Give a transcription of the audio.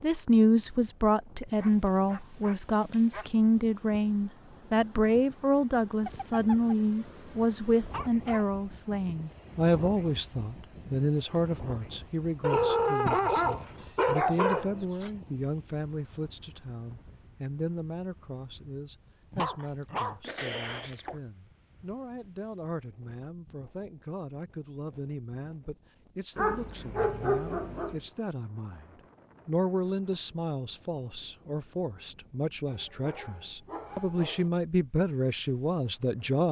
This news was brought to Edinburgh, where Scotland's king did reign, That brave Earl Douglas suddenly was with an arrow slain. I have always thought that in his heart of hearts he regrets the legacy. But at the end of February the young family flits to town, and then the Manor Cross is as Manor Cross so long has been. Nor ain't down'earted, ma'am, for thank God I could love any man, but it's the looks of it, ma'am, it's that I mind. Nor were Linda's smiles false or forced, much less treacherous. Probably she might be better as she was, that John